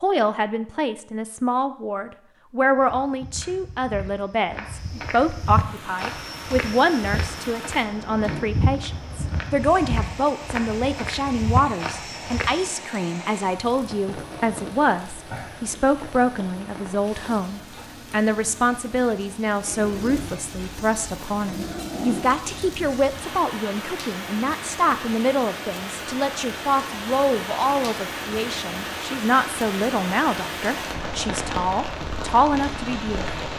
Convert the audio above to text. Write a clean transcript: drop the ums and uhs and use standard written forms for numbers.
Hoyle had been placed in a small ward where were only 2 other little beds, both occupied, with 1 nurse to attend on the 3 patients. They're going to have boats on the Lake of Shining Waters, and ice cream, as I told you. As it was, he spoke brokenly of his old home, and the responsibilities now so ruthlessly thrust upon him. You've got to keep your wits about you in cooking and not stop in the middle of things to let your thoughts rove all over creation. She's not so little now, Doctor. She's tall enough to be beautiful,